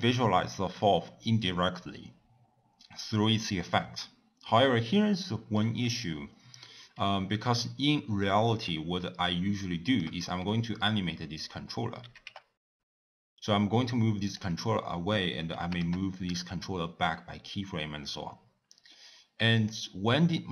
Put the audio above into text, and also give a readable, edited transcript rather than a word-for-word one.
visualize the fault indirectly through its effect. However, here is one issue, because in reality, what I usually do is I'm going to animate this controller. So I'm going to move this controller away, and I may move this controller back by keyframe and so on. And when